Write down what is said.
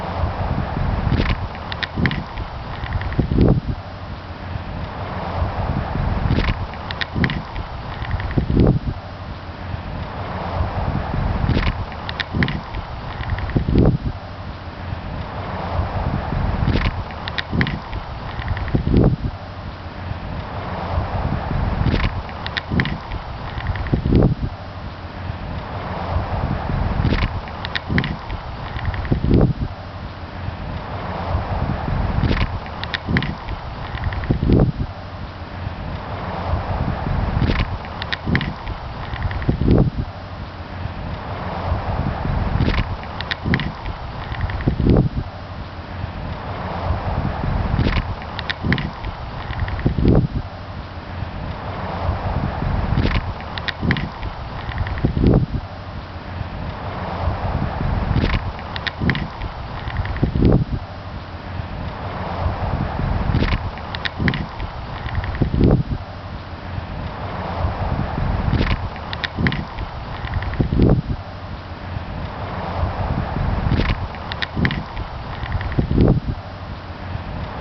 (no speech)